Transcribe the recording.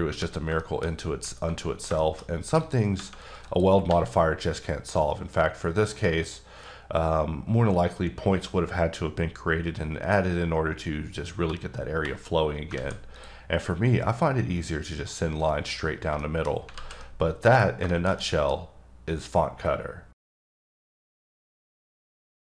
It's just a miracle unto itself, and some things a weld modifier just can't solve. In fact, for this case, more than likely points would have had to have been created and added in order to just really get that area flowing again. And for me, I find it easier to just send lines straight down the middle. But that, in a nutshell, is FontCutter.